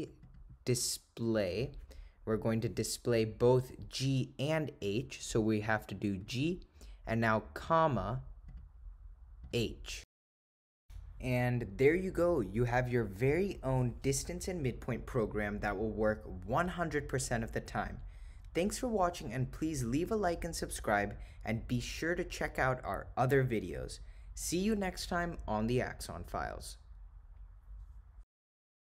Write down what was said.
display, we're going to display both G and H. So we have to do G and now comma H. And there you go. You have your very own distance and midpoint program that will work 100% of the time. Thanks for watching, and please leave a like and subscribe, and be sure to check out our other videos. See you next time on the Axon Files.